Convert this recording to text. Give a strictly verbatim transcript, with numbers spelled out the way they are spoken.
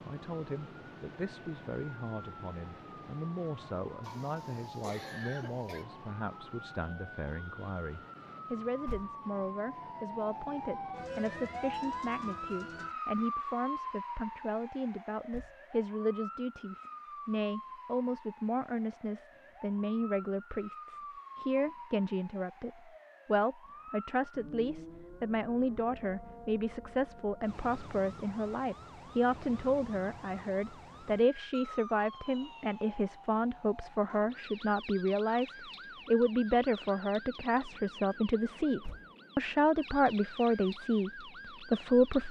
I told him that this was very hard upon him, and the more so as neither his life nor morals perhaps would stand a fair inquiry. His residence, moreover, is well appointed, and of sufficient magnitude, and he performs with punctuality and devoutness his religious duties, nay, almost with more earnestness than many regular priests. Here Genji interrupted. Well, I trust at least that my only daughter may be successful and prosperous in her life. He often told her, I heard, that if she survived him, and if his fond hopes for her should not be realized, it would be better for her to cast herself into the sea. Who shall depart before they see the full perfection